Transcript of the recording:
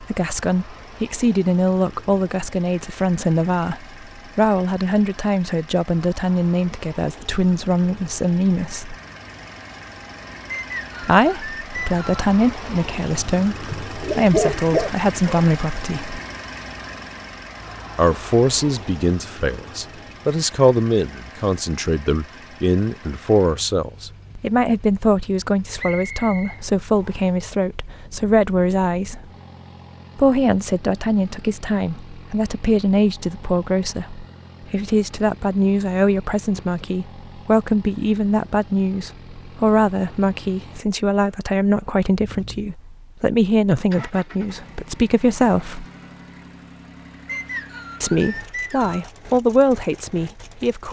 The gas gun. He exceeded in ill luck all the gasconades of France and Navarre. Raoul had 100 times heard Job and D'Artagnan named together as the twins Romulus and Remus. "Aye?" replied D'Artagnan, in a careless tone. "I am settled. I had some family property." Our forces begin to fail us. Let us call them in and concentrate them in and for ourselves. It might have been thought he was going to swallow his tongue, so full became his throat, so red were his eyes. Before he answered, D'Artagnan took his time, and that appeared an age to the poor grocer. "If it is to that bad news I owe your presence, Marquis, welcome be even that bad news. Or rather, Marquis, since you allow that I am not quite indifferent to you, let me hear nothing of the bad news, but speak of yourself." "It's me. Why, all the world hates me. Ye of course